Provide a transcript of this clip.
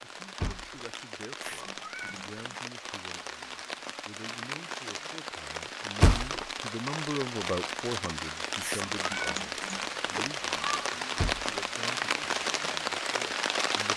She rested barefoot to the ground from the pool, where they remained for a short time, and then, to the number of about 400, descended the others, leaving the